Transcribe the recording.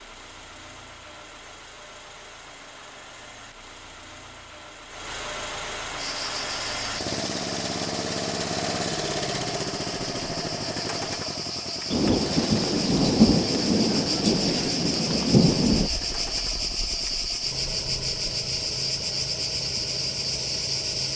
(no speech)